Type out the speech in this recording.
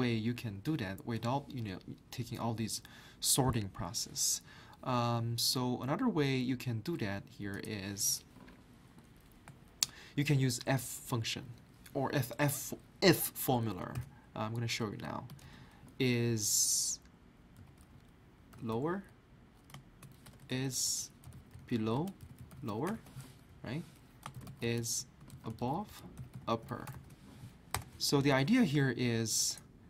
way you can do that without taking all these sorting process. So another way you can do that here is you can use f function or if formula. I'm going to show you now. Is lower, is below, lower, right? Is above, upper. So the idea here is